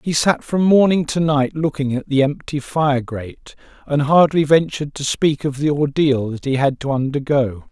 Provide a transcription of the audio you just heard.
He sat from morning to night looking at the empty fire grate, and hardly ventured to speak of the ordeal that he had to undergo.